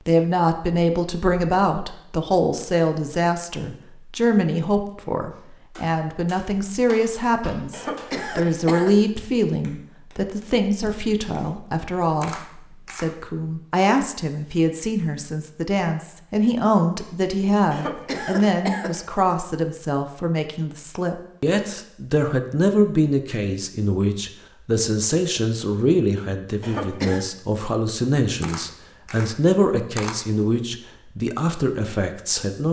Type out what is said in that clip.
They have not been able to bring about the wholesale disaster Germany hoped for, and when nothing serious happens, there is a relieved feeling that the things are futile after all, said Kuhn. I asked him if he had seen her since the dance, and he owned that he had, and then was cross at himself for making the slip. Yet there had never been a case in which the sensations really had the vividness of hallucinations, and never a case in which the after-effects had not